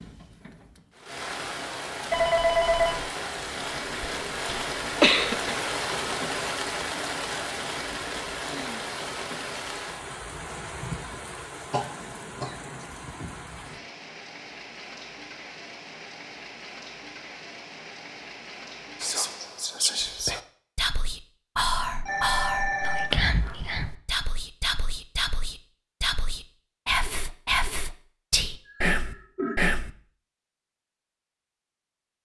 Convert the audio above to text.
(no speech)